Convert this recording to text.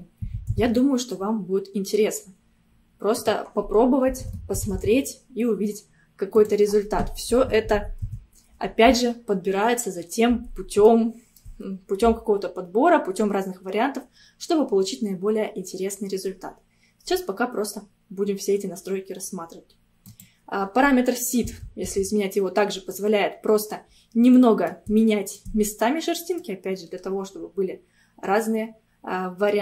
Я думаю, что вам будет интересно. Просто попробовать, посмотреть и увидеть какой-то результат. Все это, опять же, подбирается затем путем какого-то подбора, путем разных вариантов, чтобы получить наиболее интересный результат. Сейчас пока просто будем все эти настройки рассматривать. Параметр Seed, если изменять его, также позволяет просто немного менять местами шерстинки, опять же, для того, чтобы были разные варианты.